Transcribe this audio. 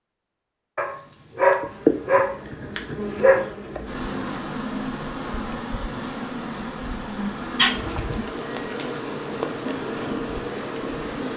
(no speech)